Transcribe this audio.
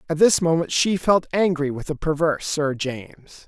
At this moment, she felt angry with the perverse Sir James.